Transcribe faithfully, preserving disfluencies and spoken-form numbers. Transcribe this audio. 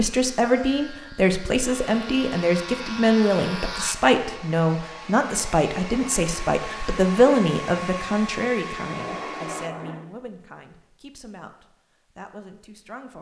Mistress Everdeen, there's places empty and there's gifted men willing, but the spite, no, not the spite, I didn't say spite, but the villainy of the contrary kind, I said, meaning womankind, keeps 'em out. That wasn't too strong for